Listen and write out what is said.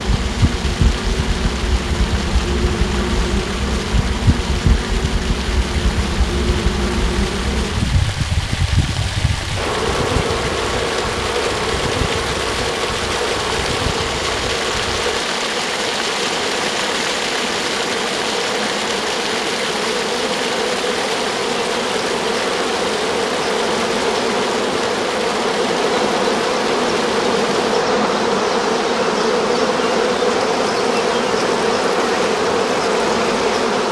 (no speech)